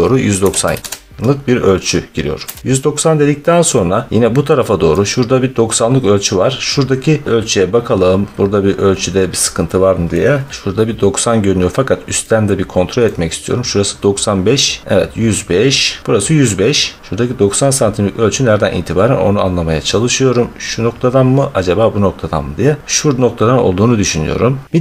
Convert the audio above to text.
doğru 190'lık bir ölçü giriyorum. 190 dedikten sonra yine bu tarafa doğru şurada bir 90'lık ölçü var. Şuradaki ölçüye bakalım. Burada bir ölçüde bir sıkıntı var mı diye. Şurada bir 90 görünüyor fakat üstten de bir kontrol etmek istiyorum. Şurası 95. Evet 105. Burası 105. Şuradaki 90 santimlik ölçü nereden itibaren onu anlamaya çalışıyorum. Şu noktadan mı acaba bu noktadan mı diye. Şu noktadan olduğunu düşünüyorum.